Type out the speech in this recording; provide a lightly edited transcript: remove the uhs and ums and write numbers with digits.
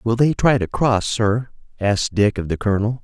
"Will they try to cross, sir?" asked Dick of the colonel.